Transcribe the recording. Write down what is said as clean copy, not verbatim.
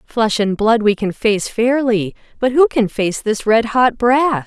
Flesh and blood we can face fairly, but who can face this red-hot breath?